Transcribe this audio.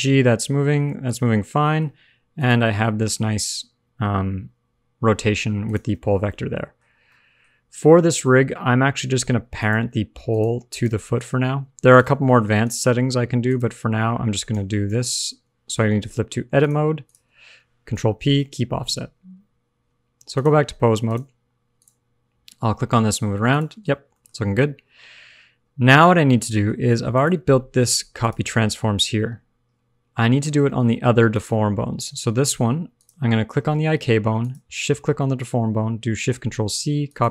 G that's moving fine. And I have this nice rotation with the pole vector there. For this rig, I'm actually just going to parent the pole to the foot for now. There are a couple more advanced settings I can do, but for now, I'm just going to do this. So I need to flip to edit mode, Control P, keep offset. So I'll go back to pose mode. I'll click on this, move it around. Yep, it's looking good. Now what I need to do is I've already built this copy transforms here. I need to do it on the other deform bones. So this one, I'm going to click on the IK bone, shift click on the deform bone, do Shift Control C, copy